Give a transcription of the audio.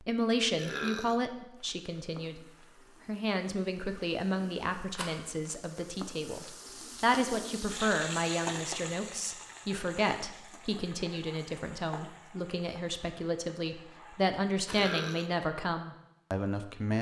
Immolation, you call it? She continued, her hands moving quickly among the appurtenances of the tea table. That is what you prefer, my young Mr. Noakes. You forget, he continued in a different tone, looking at her speculatively, that understanding may never come. I have enough command